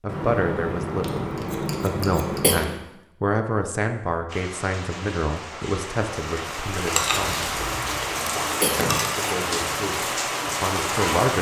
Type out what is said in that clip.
Of butter there was little. Of milk, none. Wherever a sandbar gave signs of mineral, it was tested with primitive sponge. Upon a still larger